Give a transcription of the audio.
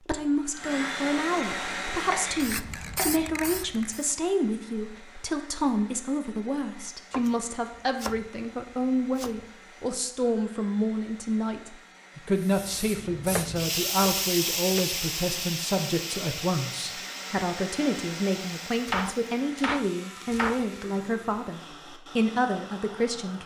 But I must go for an hour, perhaps 2, to make arrangements for staying with you till Tom is over the worst. She must have everything her own way, or storm from morning to night. He could not safely venture to outrage all his Protestant subjects at once. Had opportunity of making acquaintance with any who believed and lived like her father in other of the Christian